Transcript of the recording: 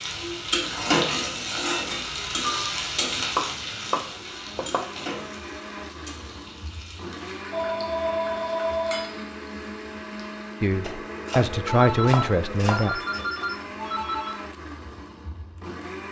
You as to try to interest me, but